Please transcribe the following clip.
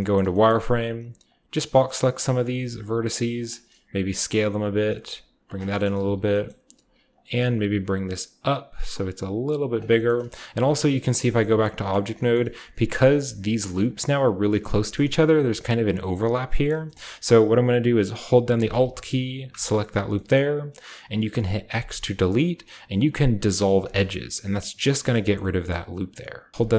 Go into wireframe, just box select some of these vertices, maybe scale them a bit, bring that in a little bit, and maybe bring this up so it's a little bit bigger. And also you can see if I go back to object node, because these loops now are really close to each other, there's kind of an overlap here. So what I'm going to do is hold down the Alt key, select that loop there, and you can hit X to delete, and you can dissolve edges, and that's just going to get rid of that loop there. Hold down